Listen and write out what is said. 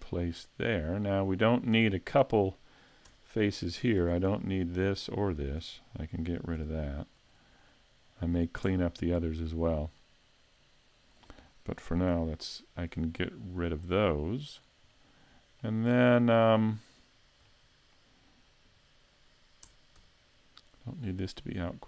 placed there. Now we don't need a couple faces here. I don't need this or this. I can get rid of that. I may clean up the others as well. But for now, I can get rid of those. And then don't need this to be out